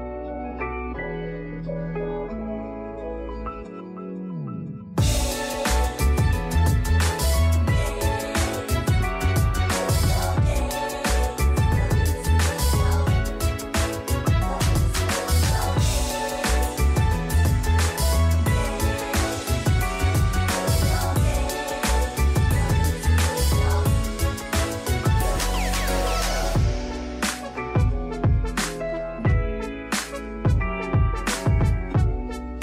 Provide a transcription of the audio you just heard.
(no speech)